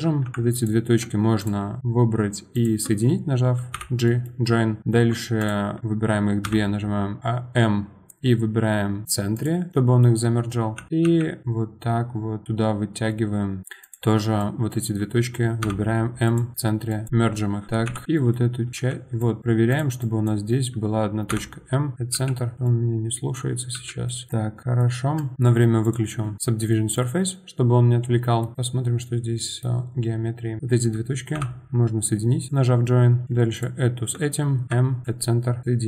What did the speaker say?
Вот эти две точки можно выбрать и соединить, нажав G, Join. Дальше выбираем их две, нажимаем M и выбираем в центре, чтобы он их замерджал. И вот так вот туда вытягиваем. Тоже вот эти две точки выбираем M в центре, мерджим их. Так, и вот эту часть, вот, проверяем, чтобы у нас здесь была одна точка M, это центр. Он меня не слушается сейчас. Так, хорошо. На время выключим Subdivision Surface, чтобы он не отвлекал. Посмотрим, что здесь с геометрией. Вот эти две точки можно соединить, нажав Join. Дальше эту с этим, M, это центр, соединить.